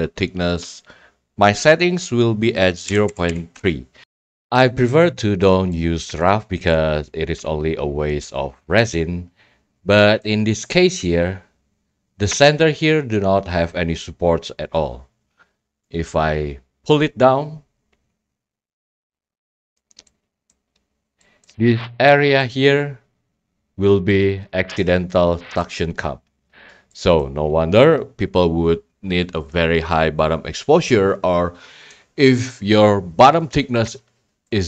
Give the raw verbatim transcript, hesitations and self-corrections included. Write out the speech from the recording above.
the thickness. My settings will be at zero point three. I prefer to don't use rough because it is only a waste of resin. But in this case here, the center here do not have any supports at all. If I pull it down, this area here will be accidental suction cup. So no wonder people would need a very high bottom exposure, or if your bottom thickness is